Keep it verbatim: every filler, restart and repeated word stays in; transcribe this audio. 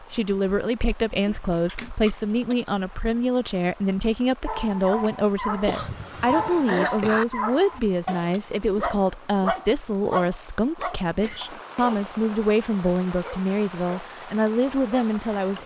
She deliberately picked up Anne's clothes, placed them neatly on a prim yellow chair, and then taking up the candle, went over to the bed. "I don't believe a rose would be as nice if it was called a thistle or a skunk cabbage. Thomas moved away from Bolingbroke to Marysville, and I lived with them until I was